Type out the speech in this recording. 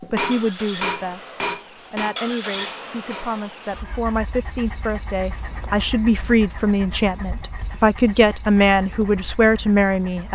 but he would do his best, and at any rate he could promise that before my 15th birthday I should be freed from the enchantment, if I could get a man who would swear to marry me